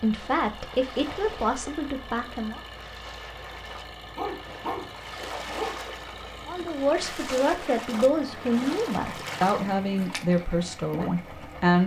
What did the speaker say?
In fact, if it were possible to pack him up, all the worse would rot to those who knew about it. Without having their purse stolen and